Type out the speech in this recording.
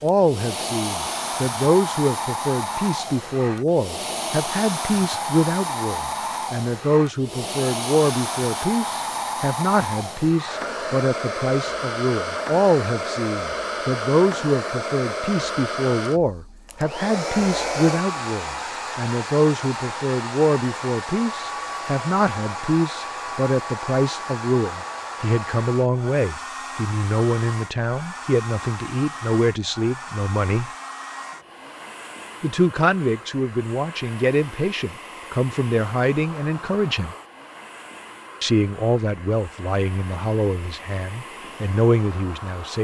All have seen that those who have preferred peace before war have had peace without war, and that those who preferred war before peace have not had peace, but at the price of ruin. All have seen that those who have preferred peace before war have had peace without war, and that those who preferred war before peace have not had peace, but at the price of ruin. He had come a long way. He knew no one in the town. He had nothing to eat, nowhere to sleep, no money. The two convicts who have been watching get impatient, come from their hiding, and encourage him. Seeing all that wealth lying in the hollow of his hand, and knowing that he was now safe,